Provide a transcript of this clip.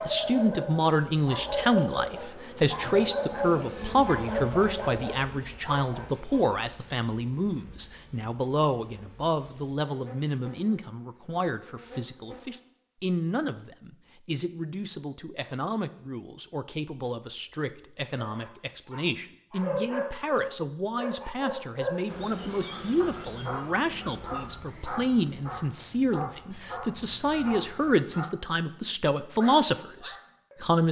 A student of modern English town life has traced the curve of poverty traversed by the average child of the poor as the family moves, now below, again above, the level of minimum income required for physical efficiency. In none of them is it reducible to economic rules or capable of a strict economic explanation. In gay Paris, a wise pastor has made one of the most beautiful and rational pleas for plain and sincere living that society has heard since the time of the Stoic philosophers. Economists